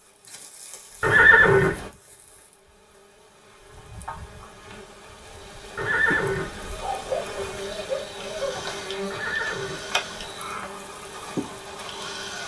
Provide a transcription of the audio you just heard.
(no speech)